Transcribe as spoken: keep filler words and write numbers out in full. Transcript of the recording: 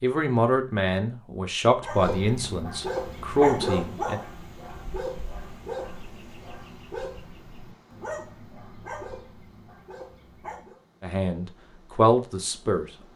Every moderate man was shocked by the insolence, cruelty, and hand quelled the spirit